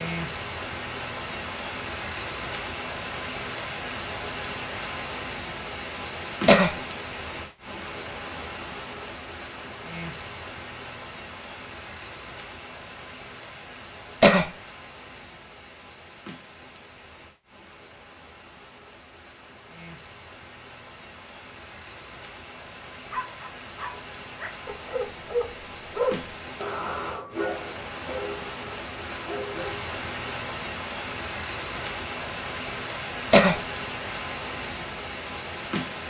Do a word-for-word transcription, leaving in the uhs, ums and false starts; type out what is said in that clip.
(no speech)